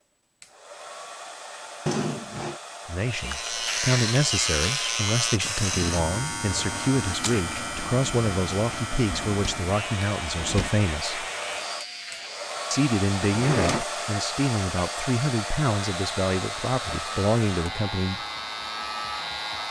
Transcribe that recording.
Nation found it necessary, unless they should take a long and circuitous route, to cross one of those lofty peaks for which the Rocky Mountains are so famous. Seated in Big Inlet and stealing about 300 pounds of this valuable property belonging to the company